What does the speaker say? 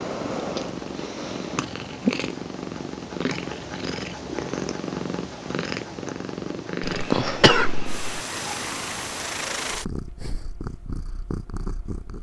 (no speech)